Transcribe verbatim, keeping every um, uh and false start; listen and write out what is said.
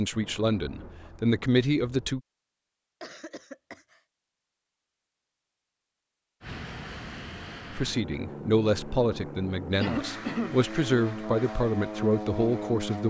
reached London, then the committee of the two proceeding, no less politic than magnanimous, was preserved by the Parliament throughout the whole course of the